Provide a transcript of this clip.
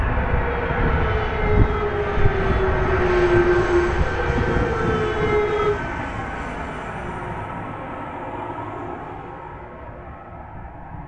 (no speech)